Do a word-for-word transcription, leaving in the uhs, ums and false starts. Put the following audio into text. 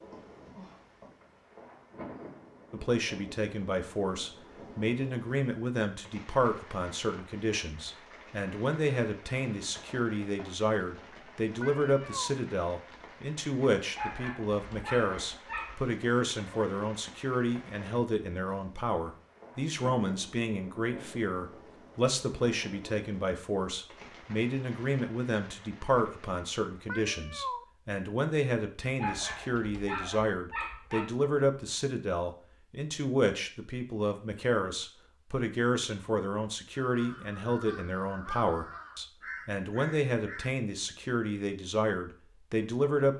The place should be taken by force, made an agreement with them to depart upon certain conditions. And when they had obtained the security they desired, they delivered up the citadel, into which the people of Machaerus put a garrison for their own security and held it in their own power. These Romans, being in great fear, lest the place should be taken by force, made an agreement with them to depart upon certain conditions. And when they had obtained the security they desired, they delivered up the citadel, into which the people of Machaerus put a garrison for their own security and held it in their own power. And when they had obtained the security they desired, they delivered up the